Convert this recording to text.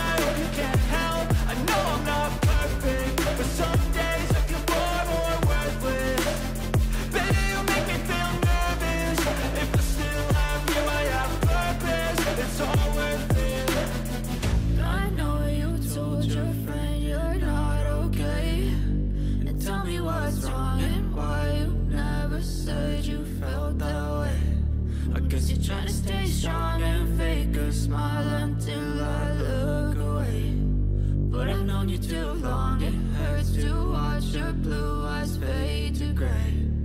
Trying to stay strong and fake a smile until I look away. But I've known you too long, it hurts to watch your blue eyes fade to gray.